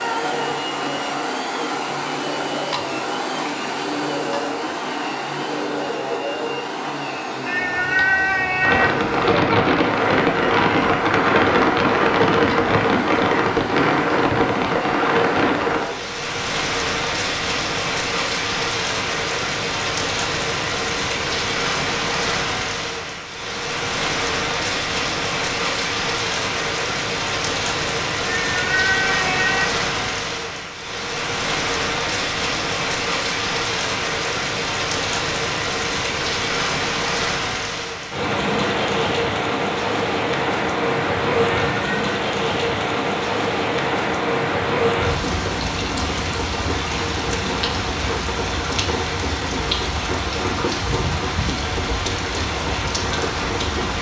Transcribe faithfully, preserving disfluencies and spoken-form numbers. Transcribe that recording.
(no speech)